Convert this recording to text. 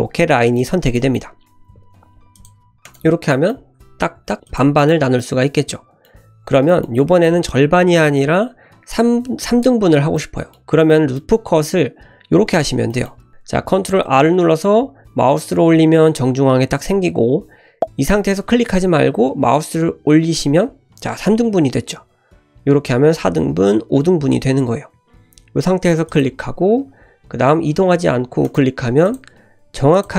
이렇게 라인이 선택이 됩니다. 이렇게 하면 딱딱 반반을 나눌 수가 있겠죠. 그러면 요번에는 절반이 아니라 3등분을 하고 싶어요. 그러면 루프 컷을 이렇게 하시면 돼요. 자, 컨트롤 R을 눌러서 마우스를 올리면 정중앙에 딱 생기고, 이 상태에서 클릭하지 말고 마우스를 올리시면 자, 3등분이 됐죠. 이렇게 하면 4등분, 5등분이 되는 거예요. 이 상태에서 클릭하고 그 다음 이동하지 않고 클릭하면 정확하게